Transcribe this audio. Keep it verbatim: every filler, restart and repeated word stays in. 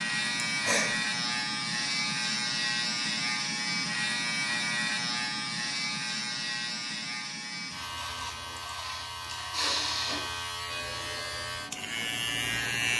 (no speech)